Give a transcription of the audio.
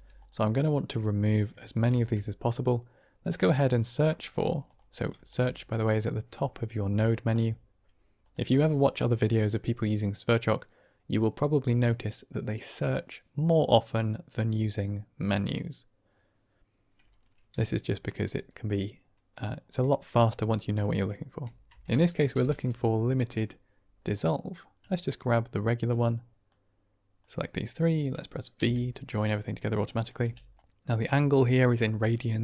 So I'm going to want to remove as many of these as possible. Let's go ahead and search for, so search, by the way, is at the top of your node menu. If you ever watch other videos of people using Sverchok, you will probably notice that they search more often than using menus. This is just because it can be, it's a lot faster once you know what you're looking for. In this case, we're looking for limited dissolve. Let's just grab the regular one. Select these three, let's press V to join everything together automatically. Now the angle here is in radians.